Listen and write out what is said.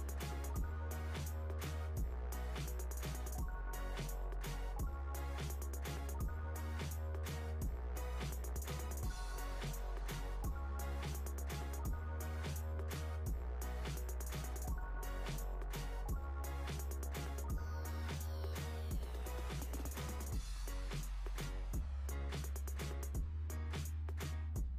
(no speech)